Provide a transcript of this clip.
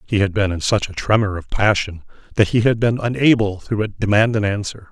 He had been in such a tremor of passion that he had been unable to demand an answer.